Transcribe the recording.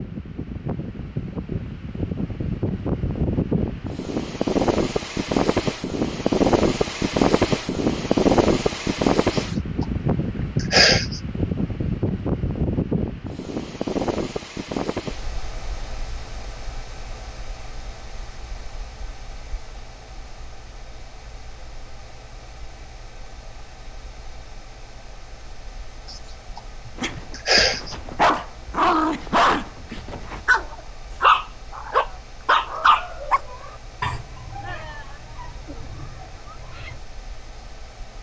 (no speech)